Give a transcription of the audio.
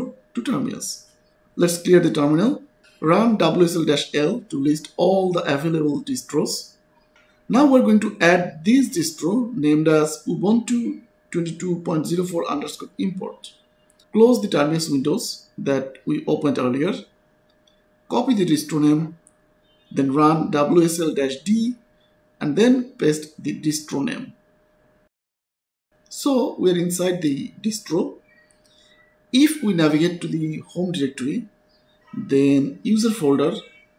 to terminals. Let's clear the terminal. Run WSL-L to list all the available distros. Now we're going to add this distro named as Ubuntu 22.04_import. Close the terminus windows that we opened earlier. Copy the distro name, then run WSL-D and then paste the distro name. So we're inside the distro. If we navigate to the home directory, then user folder